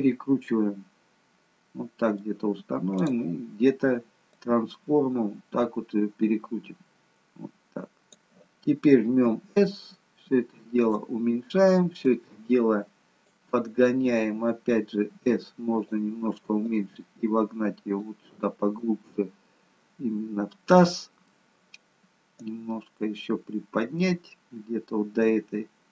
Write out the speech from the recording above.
перекручиваем. Вот так где-то установим и где-то трансформу так вот перекрутим. Вот так. Теперь жмем S. Все это дело уменьшаем. Все это дело подгоняем. Опять же S можно немножко уменьшить и вогнать ее вот сюда поглубже. Именно в таз. Немножко еще приподнять. Где-то вот до этой